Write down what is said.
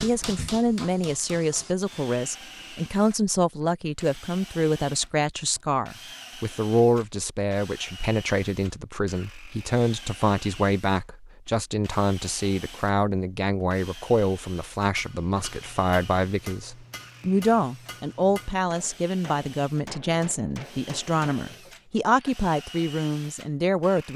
He has confronted many a serious physical risk and counts himself lucky to have come through without a scratch or scar. With the roar of despair which had penetrated into the prison, he turned to fight his way back, just in time to see the crowd in the gangway recoil from the flash of the musket fired by Vickers. Meudon, an old palace given by the government to Janssen, the astronomer. He occupied 3 rooms, and there were 3